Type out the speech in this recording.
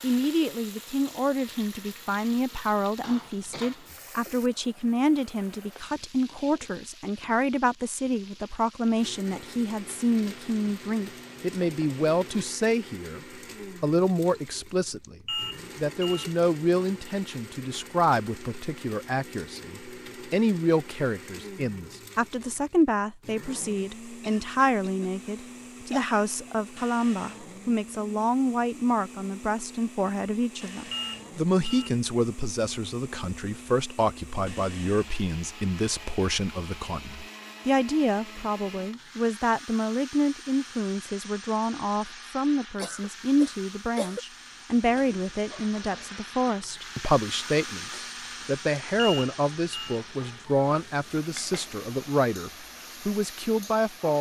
Immediately the king ordered him to be finely apparelled and feasted, after which he commanded him to be cut in quarters and carried about the city with the proclamation that he had seen the king drink. It may be well to say here, a little more explicitly, that there was no real intention to describe with particular accuracy any real characters in this. After the second bath, they proceed, entirely naked, to the house of Kalamba, who makes a long white mark on the breast and forehead of each of them. The Mohicans were the possessors of the country first occupied by the Europeans in this portion of the continent. The idea, probably, was that the malignant influences were drawn off from the persons into the branch and buried with it in the depths of the forest. Published statements that the heroine of this book was drawn after the sister of the writer, who was killed by a fall